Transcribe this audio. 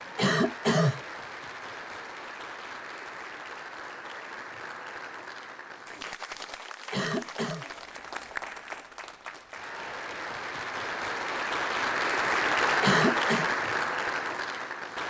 (no speech)